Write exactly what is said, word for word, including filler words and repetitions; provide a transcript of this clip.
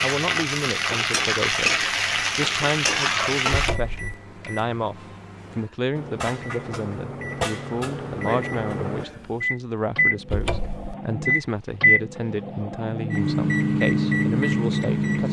I will not leave the minutes until they go so. This time takes tools of my profession, and I am off. From the clearing to the bank of the Fazenda, he had formed a large mound on which the portions of the raft were disposed, and to this matter he had attended entirely himself. Case, in a miserable state,